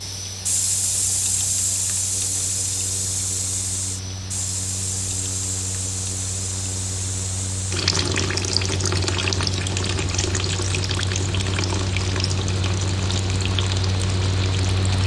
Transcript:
(no speech)